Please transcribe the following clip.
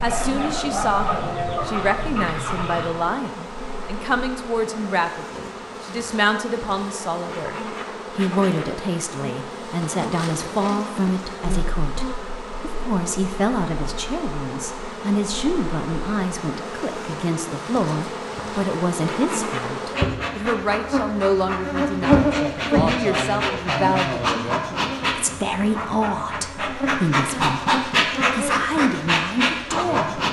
As soon as she saw him, she recognized him by the lion, and coming towards him rapidly, she dismounted upon the solid earth. He avoided it hastily, and sat down as far from it as he could. Of course, he fell out of his chair once, and his shoe-button eyes went click against the floor, but it wasn't his fault. But her right shall no longer be denied, for you yourself have vowed. It's very odd, he whispered. He's hiding behind the door.